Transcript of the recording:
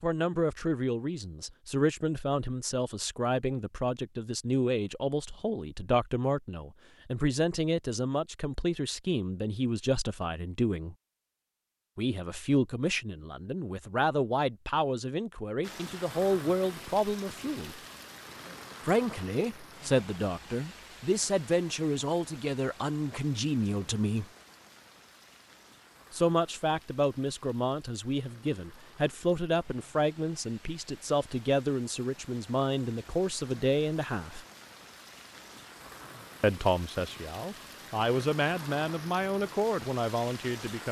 for a number of trivial reasons, Sir Richmond found himself ascribing the project of this new age almost wholly to Dr. Martineau, and presenting it as a much completer scheme than he was justified in doing. "We have a fuel commission in London, with rather wide powers of inquiry into the whole world problem of fuel." "Frankly," said the doctor, "this adventure is altogether uncongenial to me." So much fact about Miss Grammont as we have given had floated up in fragments and pieced itself together in Sir Richmond's mind in the course of a day and a half. Said Tom Cecial, "I was a madman of my own accord when I volunteered to become